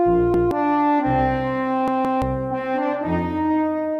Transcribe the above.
(no speech)